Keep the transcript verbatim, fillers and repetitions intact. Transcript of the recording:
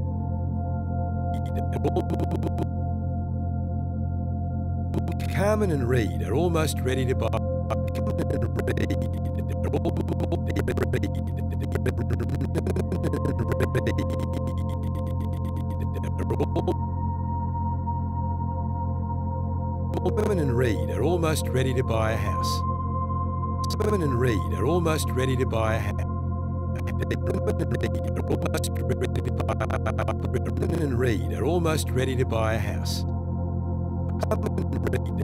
Carmen and Reed are almost ready to buy. Carmen and Reed are Carmen and Reed are almost ready to buy a house. Carmen and Reed are almost ready to buy a house. Carmen and Reed are almost ready to buy a house.